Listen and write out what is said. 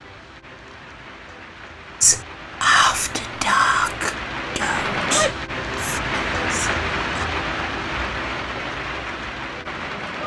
It's after dark. Don't.